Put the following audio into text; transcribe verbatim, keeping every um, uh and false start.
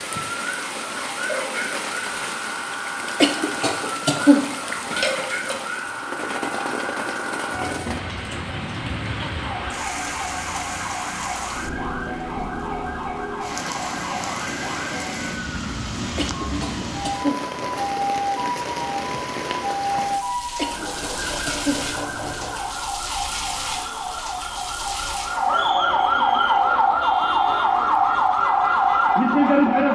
Ini